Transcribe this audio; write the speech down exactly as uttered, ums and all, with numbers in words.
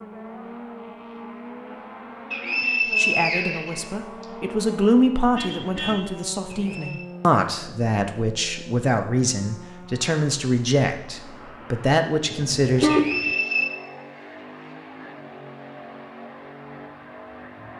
She added in a whisper. It was a gloomy party that went home through the soft evening. Not that which, without reason, determines to reject, but that which considers